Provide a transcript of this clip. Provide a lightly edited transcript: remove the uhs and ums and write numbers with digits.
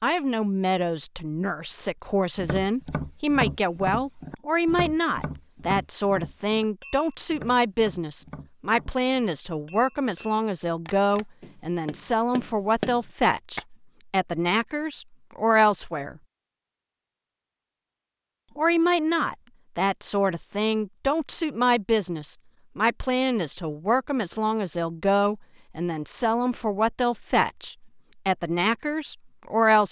I have no meadows to nurse sick horses in. He might get well, or he might not. That sort of thing don't suit my business. My plan is to work 'em as long as they'll go, and then sell 'em for what they'll fetch, at the knackers or elsewhere. Or he might not. That sort of thing don't suit my business. My plan is to work 'em as long as they'll go, and then sell 'em for what they'll fetch, at the knackers or elsewhere.